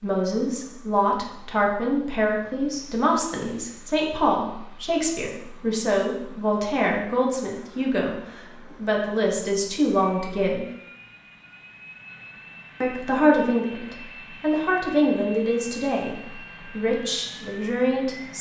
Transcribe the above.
Moses, Lot, Tarquin, Pericles, Demosthenes, St. Paul, Shakespeare, Rousseau, Voltaire, Goldsmith, Hugo, but the list is too long to give. The heart of England. And the heart of England it is today. Rich, luxuriant,